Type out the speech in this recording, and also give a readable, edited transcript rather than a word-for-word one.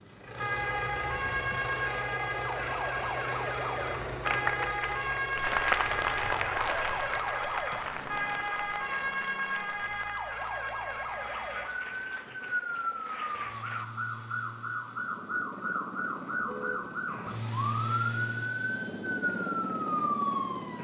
(no speech)